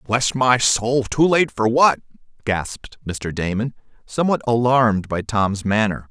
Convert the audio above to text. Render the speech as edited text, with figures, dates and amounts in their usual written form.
"Bless my soul, too late for what?" gasped Mr. Damon, somewhat alarmed by Tom's manner.